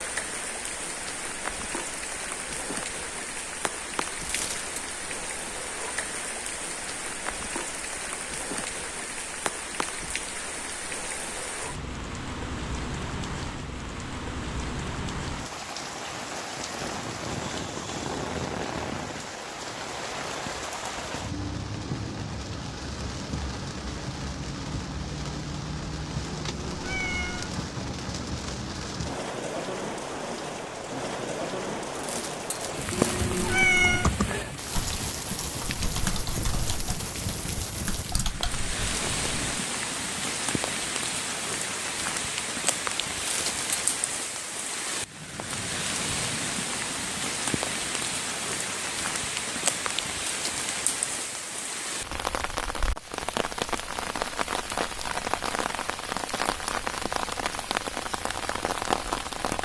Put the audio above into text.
(no speech)